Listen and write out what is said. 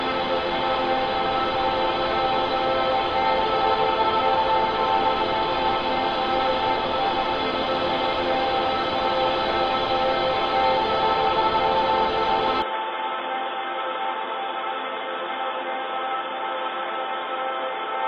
(no speech)